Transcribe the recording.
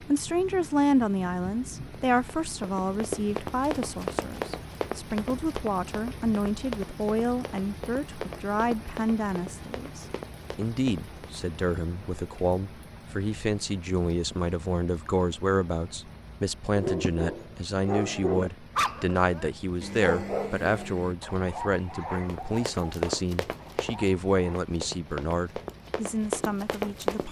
When strangers land on the islands, they are first of all received by the sorcerers, sprinkled with water, anointed with oil, and girt with dried pandanus leaves. Indeed, said Durham with a qualm, for he fancied Julius might have learned of Gore's whereabouts. Miss Plantagenet, as I knew she would, denied that he was there, but afterwards, when I threatened to bring the police onto the scene, she gave way and let me see Bernard. He's in the stomach of each of the